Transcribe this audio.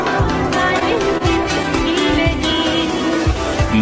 (no speech)